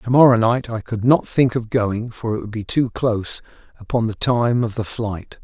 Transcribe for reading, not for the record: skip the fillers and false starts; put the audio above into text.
Tomorrow night I could not think of going, for it would be too close upon the time of the flight.